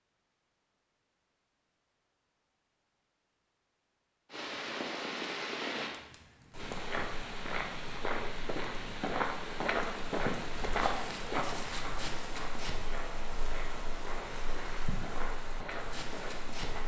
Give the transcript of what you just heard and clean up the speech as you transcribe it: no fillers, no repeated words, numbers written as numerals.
(no speech)